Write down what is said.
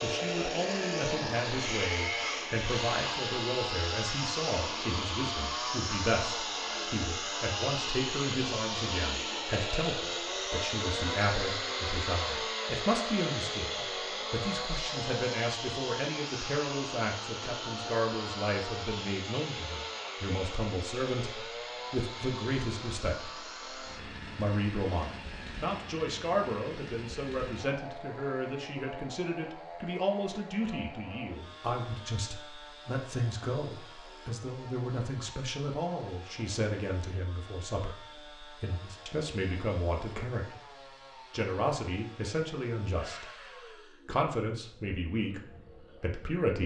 If she would only let him have his way, and provide for her welfare as he saw, in his wisdom, would be best, he would at once take her in his arms again, and tell her that she was the apple of his eye. It must be understood that these questions had been asked before any of the terrible facts of Captain Scarborough's life had been made known to her. Your most humble servant, with the greatest respect, Marie Bromont. Mountjoy Scarborough had been so represented to her that she had considered it to be almost a duty to yield. I would just let things go, as though there were nothing special at all, she said again to him before supper. This may become wanted caring. Generosity essentially unjust. Confidence may be weak, and purity